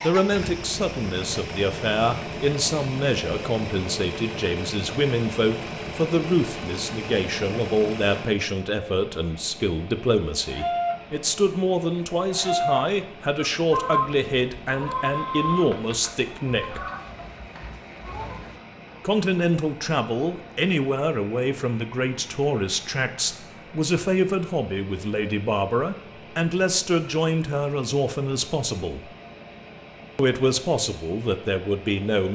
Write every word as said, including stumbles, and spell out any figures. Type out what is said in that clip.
The romantic suddenness of the affair in some measure compensated James's womenfolk for the ruthless negation of all their patient effort and skilled diplomacy. It stood more than twice as high, had a short, ugly head, and an enormous thick neck. Continental travel, anywhere away from the great tourist tracks, was a favoured hobby with Lady Barbara, and Leicester joined her as often as possible. It was possible that there would be no